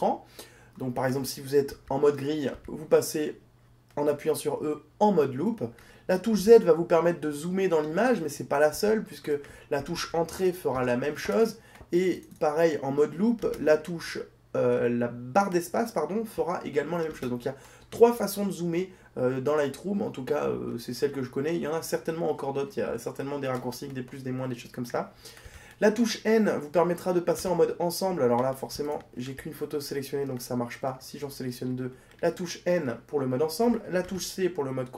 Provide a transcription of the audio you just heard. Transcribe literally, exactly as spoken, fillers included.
Donc par exemple, si vous êtes en mode grille, vous passez en appuyant sur E en mode loop. La touche Z va vous permettre de zoomer dans l'image, mais ce n'est pas la seule, puisque la touche entrée fera la même chose. Et pareil, en mode loop, la touche, euh, la barre d'espace, pardon, fera également la même chose. Donc il y a trois façons de zoomer euh, dans Lightroom. En tout cas, euh, c'est celle que je connais. Il y en a certainement encore d'autres. Il y a certainement des raccourcis, des plus, des moins, des choses comme ça. La touche N vous permettra de passer en mode ensemble. Alors là, forcément, j'ai qu'une photo sélectionnée, donc ça ne marche pas. Si j'en sélectionne deux, la touche N pour le mode ensemble, la touche C pour le mode